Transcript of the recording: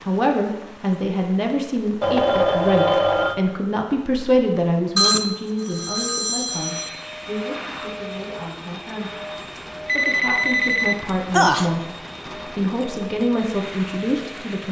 However, as they had never seen an ape that could write, and could not be persuaded that I was more ingenious than others of my kind, they wished to take away out of my hand. But the captain took my part once more, in hopes of getting myself introduced to the